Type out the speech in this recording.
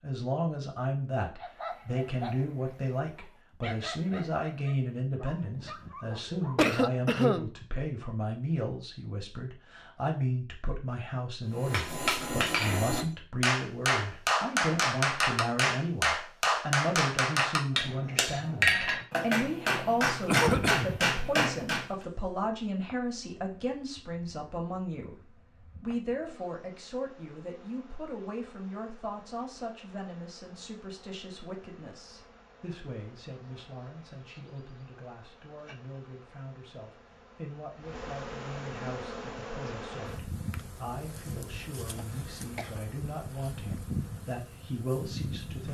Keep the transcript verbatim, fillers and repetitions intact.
As long as I'm that, they can do what they like. But as soon as I gain an independence, as soon as I am able to pay for my meals, he whispered, I mean to put my house in order. But you mustn't breathe a word. I don't want to marry anyone, and Mother doesn't seem to understand that. And we have also heard that the poison of the Pelagian heresy again springs up among you. We therefore exhort you that you put away from your thoughts all such venomous and superstitious wickedness. This way, said Miss Lawrence, and she opened the glass door, and Mildred found herself in what looked like a weird house at the poet's sort. I feel sure when he sees what I do not want him, that he will cease to think